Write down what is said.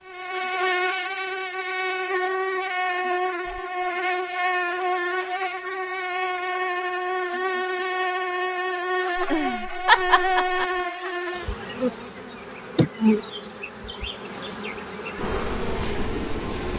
(no speech)